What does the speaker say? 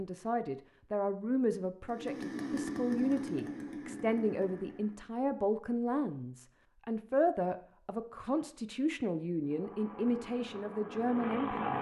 decided there are rumours of a project of fiscal unity extending over the entire Balkan lands, and further of a constitutional union in imitation of the German Empire.